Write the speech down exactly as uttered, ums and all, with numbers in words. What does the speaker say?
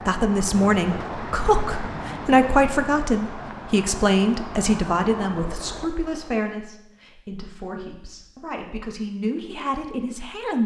Got them this morning. Cook! And I'd quite forgotten, he explained as he divided them with scrupulous fairness into four heaps. Right, because he knew he had it in his hand.